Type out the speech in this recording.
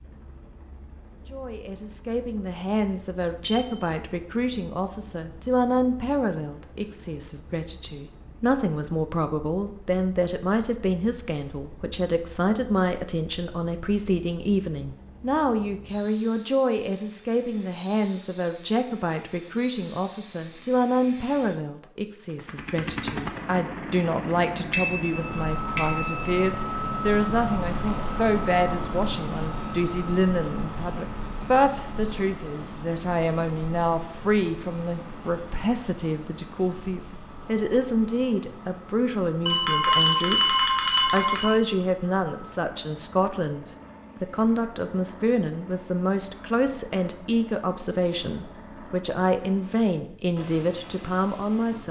Joy at escaping the hands of a Jacobite recruiting officer to an unparalleled excess of gratitude. Nothing was more probable than that it might have been his scandal which had excited my attention on a preceding evening. Now you carry your joy at escaping the hands of a Jacobite recruiting officer to an unparalleled excess of gratitude. I do not like to trouble you with my private affairs. There is nothing I think so bad as washing one's dirty linen in public. But the truth is that I am only now free from the rapacity of the de Courcys. It is indeed a brutal amusement, Andrew. I suppose you have none such in Scotland. The conduct of Miss Vernon with the most close and eager observation, which I in vain endeavoured to palm on myself,